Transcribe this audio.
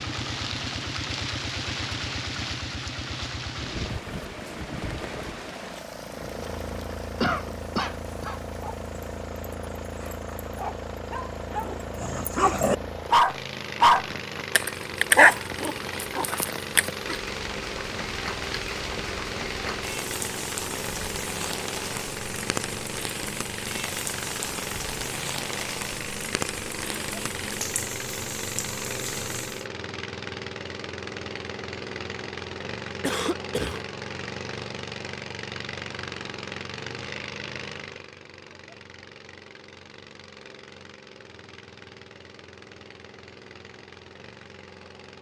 (no speech)